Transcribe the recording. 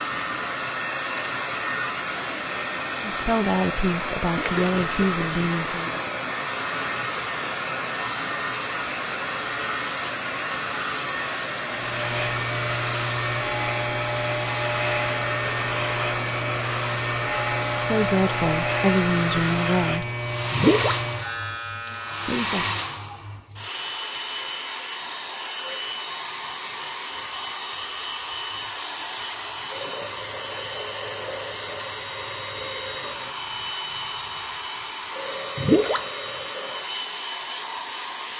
He spelled out a piece about the yellow fever being from so dreadful, everything was running away. 3 seconds.